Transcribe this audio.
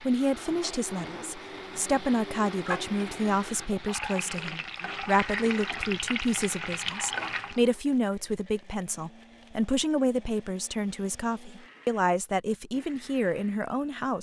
When he had finished his letters, Stepan Arkadyevitch moved the office papers close to him, rapidly looked through 2 pieces of business, made a few notes with a big pencil, and pushing away the papers turned to his coffee. Realized that if even here in her own house